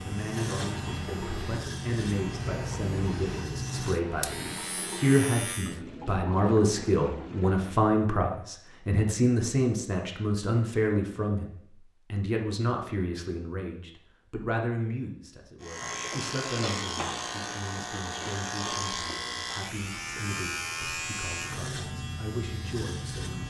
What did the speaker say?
The man is arms before requests and amazed by the 7 witnesses displayed by them. Here had he, by marvelous skill, won a fine prize, and had seen the same snatched most unfairly from him, and yet was not furiously enraged, but rather amused, as it were. He slept on his happy individuals he called the Cardinals. I wish you joy, Mr.